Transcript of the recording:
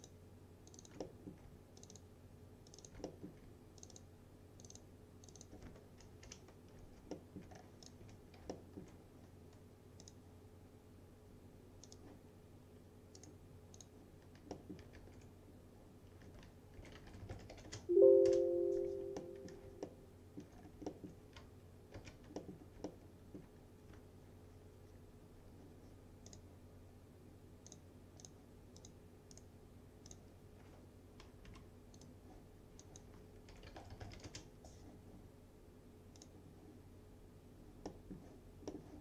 (no speech)